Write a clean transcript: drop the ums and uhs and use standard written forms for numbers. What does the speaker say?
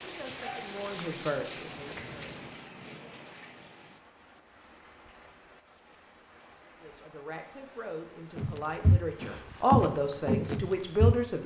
More in his birth. Which are the Ratcliffe Road into polite literature. All of those things to which builders of